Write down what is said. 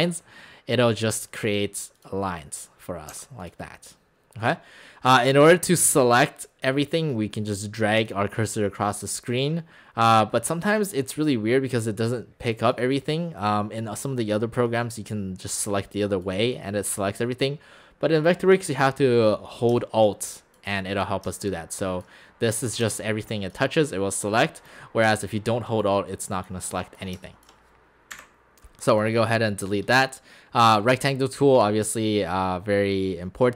it'll just create lines for us like that. Okay. In order to select everything, we can just drag our cursor across the screen. But sometimes it's really weird because it doesn't pick up everything. In some of the other programs, you can just select the other way and it selects everything. But in Vectorworks, you have to hold Alt and it'll help us do that. So this is just everything it touches, it will select. Whereas if you don't hold Alt, it's not going to select anything. So we're going to go ahead and delete that. Rectangle tool, obviously very important.